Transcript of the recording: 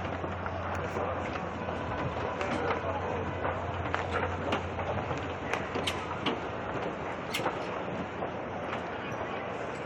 (no speech)